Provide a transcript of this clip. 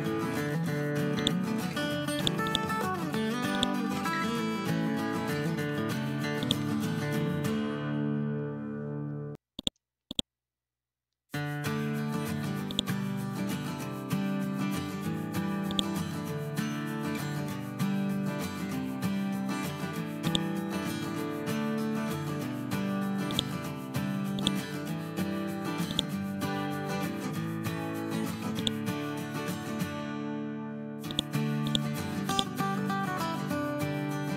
(no speech)